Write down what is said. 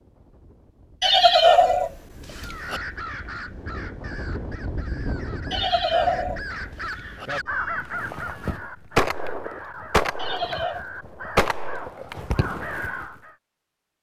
(no speech)